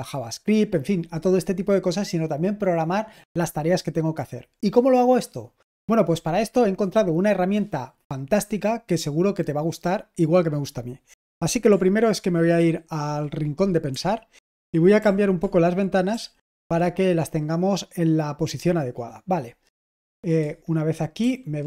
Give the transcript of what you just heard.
JavaScript, en fin, a todo este tipo de cosas, sino también programar las tareas que tengo que hacer. ¿Y cómo lo hago esto? Bueno, pues para esto he encontrado una herramienta fantástica que seguro que te va a gustar igual que me gusta a mí. Así que lo primero es que me voy a ir al rincón de pensar y voy a cambiar un poco las ventanas para que las tengamos en la posición adecuada. Vale, una vez aquí me